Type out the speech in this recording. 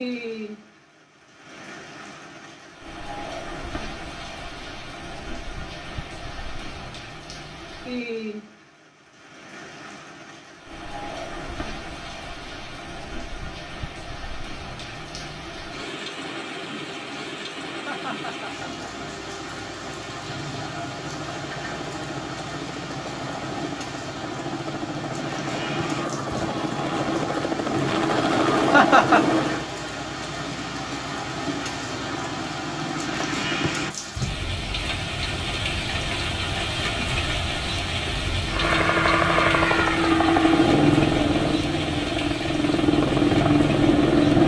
(no speech)